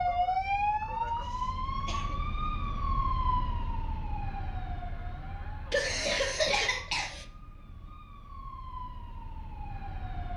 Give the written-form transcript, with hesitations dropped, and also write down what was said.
(no speech)